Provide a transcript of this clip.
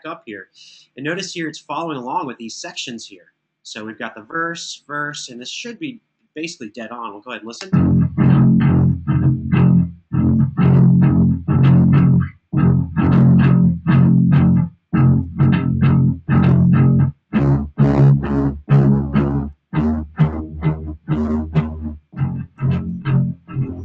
up here. And notice here it's following along with these sections here. So we've got the verse, and this should be basically dead on. We'll go ahead and listen.